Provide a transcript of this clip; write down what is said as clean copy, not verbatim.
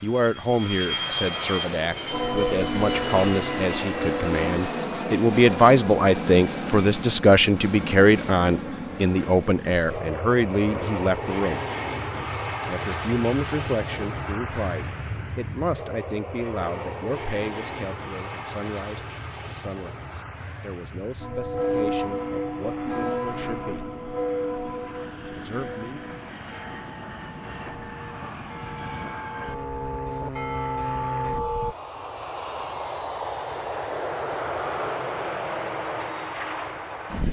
"You are at home here," said Servadac, with as much calmness as he could command. "It will be advisable, I think, for this discussion to be carried on in the open air," and hurriedly he left the room. After a few moments' reflection, he replied, "It must, I think, be allowed that your pay was calculated from sunrise to sunrise. There was no specification of what the interval should be. Preserve me